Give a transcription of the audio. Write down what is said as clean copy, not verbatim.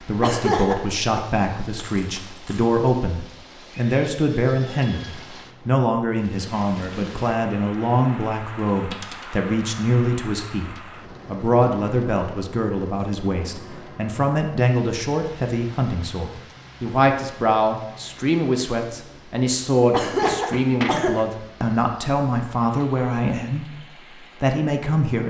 The rusty bolt was shot back with a screech, the door opened, and there stood Baron Henry, no longer in his armor, but clad in a long black robe that reached nearly to his feet. A broad leather belt was girdled about his waist, and from it dangled a short, heavy hunting sword. He wiped his brow, streaming with sweat, and his sword, streaming with blood. "I'll not tell my father where I am, that he may come here